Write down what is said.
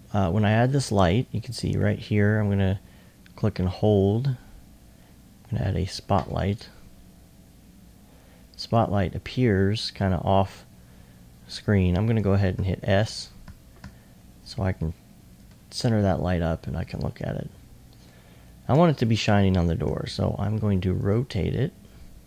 when I add this light, you can see right here, I'm going to click and hold. I'm going to add a spotlight. Spotlight appears kind of off screen. I'm going to go ahead and hit S so I can center that light up and I can look at it. I want it to be shining on the door, so I'm going to rotate it